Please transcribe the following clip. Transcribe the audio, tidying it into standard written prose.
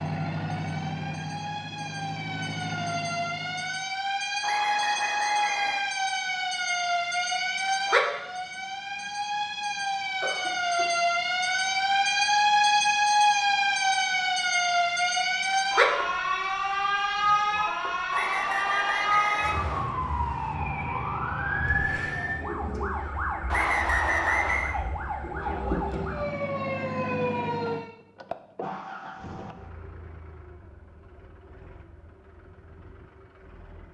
(no speech)